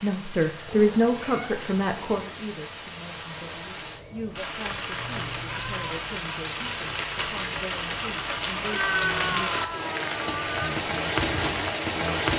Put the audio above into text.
No, sir, there is no comfort from that quarter either. You but pass the seas with the terrible things they teach us upon the barren sea, and wait for